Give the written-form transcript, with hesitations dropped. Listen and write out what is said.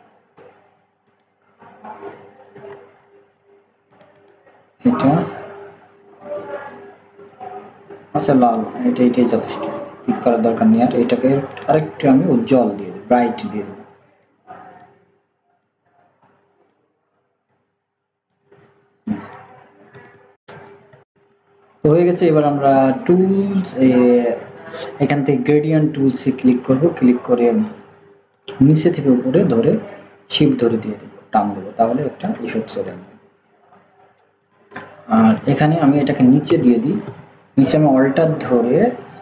এটা আচ্ছা লাল, এটাই যথেষ্ট, ঠিক করার দরকার নেই। আর এটাকে আরেকটু আমি উজ্জ্বল দিয়ে দেব, ব্রাইট দিয়ে দেব। তো হয়ে গেছে। এবার আমরা টুলস, এখান থেকে গ্রেডিয়েন্ট টুলসে ক্লিক করব, ক্লিক করে নিচে থেকে উপরে ধরে শিফট ধরে দিয়ে দেব, টান দেবো, তাহলে একটা ইফেক্ট চলে আসবে। আর এখানে আমি এটাকে নিচে দিয়ে দিই, নিচে আমি অল্টার ধরে